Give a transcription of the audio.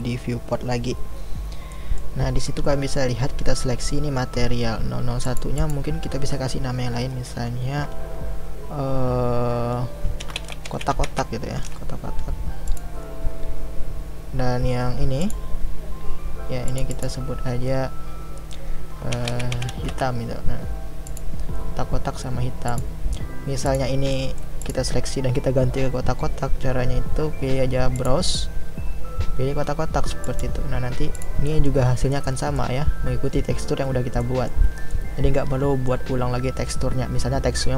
di viewport lagi. Nah di situ kalian bisa lihat, kita seleksi ini material 001 nya, mungkin kita bisa kasih nama yang lain, misalnya kotak-kotak gitu ya, kotak-kotak. Dan yang ini ya, ini kita sebut aja hitam gitu. Nah kotak-kotak sama hitam. Misalnya ini kita seleksi dan kita ganti ke kotak-kotak, caranya itu pilih aja browse, pilih kotak-kotak seperti itu. Nah nanti ini juga hasilnya akan sama ya, mengikuti tekstur yang udah kita buat. Jadi nggak perlu buat ulang lagi teksturnya. Misalnya teksturnya